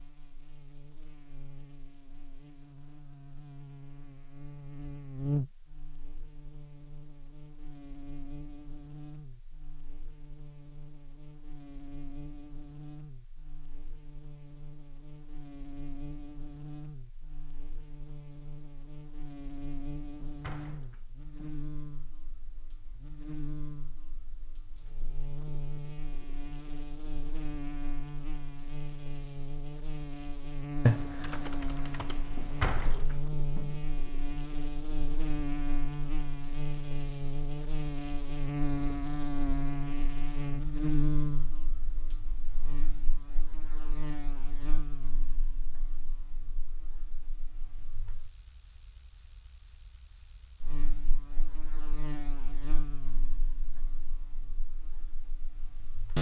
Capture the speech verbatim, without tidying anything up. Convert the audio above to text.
(no speech)